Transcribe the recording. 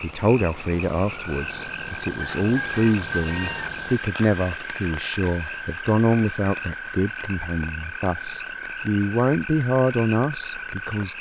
He told Elfrida afterwards that it was all True's doing. He could never, he was sure, have gone on without that good companion. Thus, you won't be hard on us because